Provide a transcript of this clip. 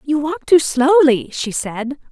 You walk too slowly, she said.